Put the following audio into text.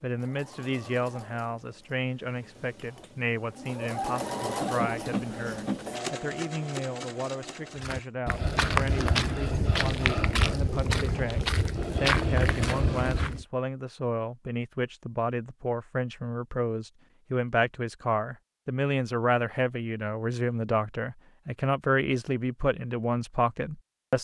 But in the midst of these yells and howls, a strange, unexpected, nay, what seemed an impossible cry had been heard. At their evening meal, the water was strictly measured out, the brandy was increasing upon the in the punch they drank. Then, casting one glance at the swelling of the soil, beneath which the body of the poor Frenchman reposed, he went back to his car. "The millions are rather heavy, you know," resumed the doctor, "and cannot very easily be put into one's pocket.